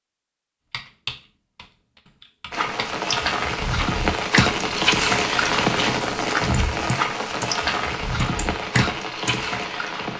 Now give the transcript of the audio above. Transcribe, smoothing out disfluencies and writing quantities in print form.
(no speech)